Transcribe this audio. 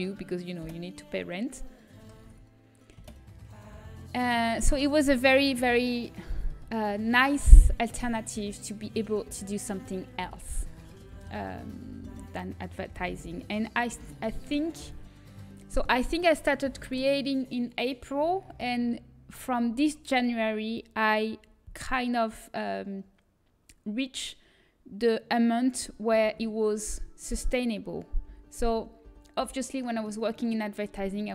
because you need to pay rent. So it was a very, very nice alternative to be able to do something else than advertising. And I think I started creating in April, and from this January I kind of reached the amount where it was sustainable. So obviously when I was working in advertising,